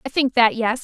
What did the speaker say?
I think that, yes,